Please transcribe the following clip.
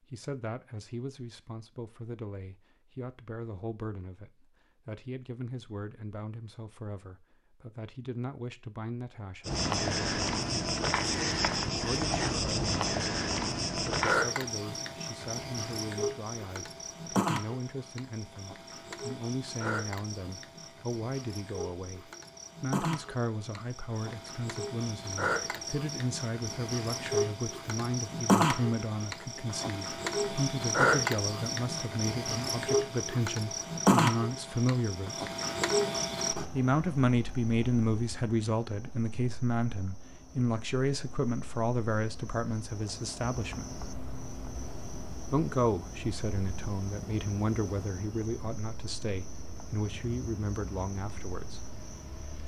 He said that, as he was responsible for the delay, he ought to bear the whole burden of it, that he had given his word and bound himself forever, but that he did not wish to bind Natasha. For several days she sat in her room with dry eyes, taking no interest in anything, and only saying now and then, "Oh, why did he go away?" Madam's car was a high-powered, expensive limousine, fitted inside with every luxury of which the mind of even a prima donna could conceive, painted a vivid yellow that must have made it an object of attention even on its familiar routes. The amount of money to be made in the movies had resulted, in the case of Manton, in luxurious equipment for all the various departments of his establishment. "Don't go," she said in a tone that made him wonder whether he really ought not to stay, and which he remembered long afterwards.